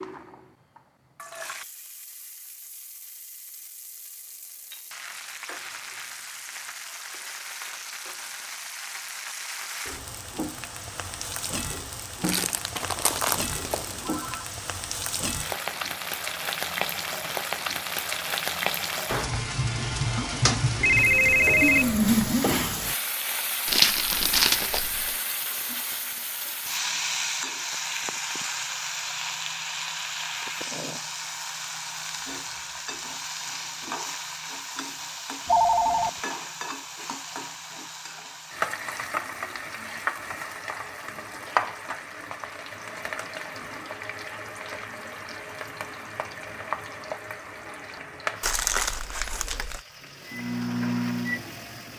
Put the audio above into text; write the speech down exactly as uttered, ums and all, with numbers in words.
(no speech)